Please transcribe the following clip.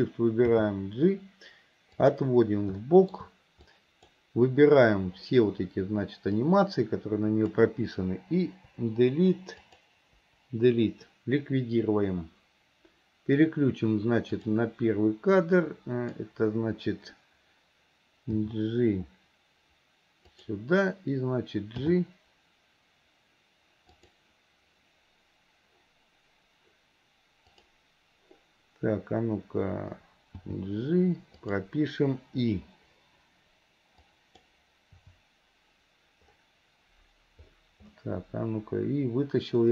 выбираем G, отводим в бок, выбираем все вот эти, значит, анимации, которые на нее прописаны, и Delete, ликвидируем. Переключим, значит, на первый кадр, это значит G сюда и, значит, G так, а ну-ка, G, пропишем И. Так, а ну-ка, и вытащил